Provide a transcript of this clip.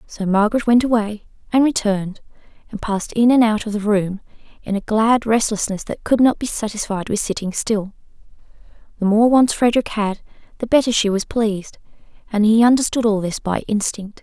So Margaret went away and returned, and passed in and out of the room in a glad restlessness that could not be satisfied with sitting still. The more wants Frederick had, the better she was pleased, and he understood all this by instinct.